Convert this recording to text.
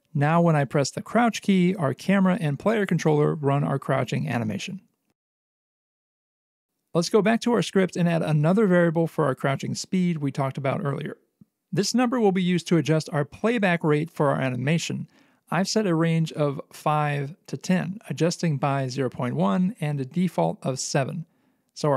Now when I press the crouch key, our camera and player controller run our crouching animation. Let's go back to our script and add another variable for our crouching speed we talked about earlier. This number will be used to adjust our playback rate for our animation. I've set a range of 5 to 10, adjusting by 0.1 and a default of 7.